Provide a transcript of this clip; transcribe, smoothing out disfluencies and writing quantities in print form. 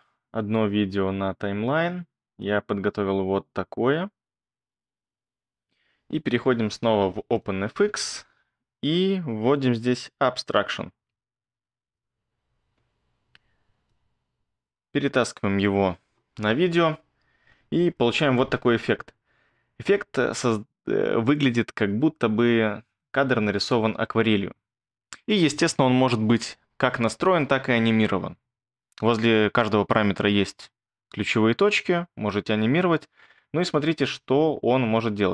одно видео на таймлайн. Я подготовил вот такое. И переходим снова в OpenFX и вводим здесь Abstraction. Перетаскиваем его на видео и получаем вот такой эффект. Эффект выглядит, как будто бы кадр нарисован акварелью. И, естественно, он может быть как настроен, так и анимирован. Возле каждого параметра есть ключевые точки, можете анимировать. Ну и смотрите, что он может делать.